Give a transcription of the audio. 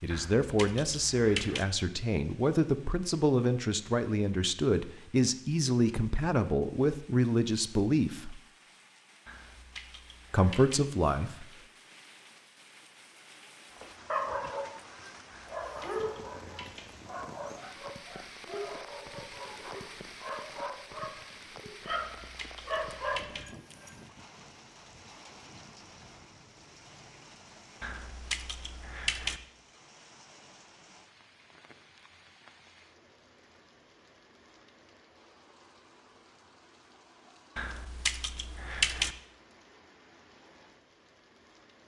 It is therefore necessary to ascertain whether the principle of interest rightly understood is easily compatible with religious belief. Comforts of life.